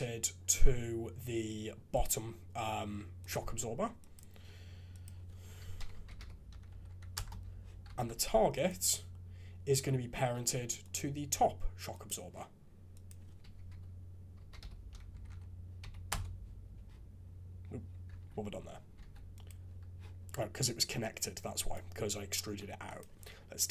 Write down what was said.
connected to the bottom shock absorber. And the target is going to be parented to the top shock absorber. Oop, what have I done there? Oh, because it was connected, that's why, because I extruded it out. Let's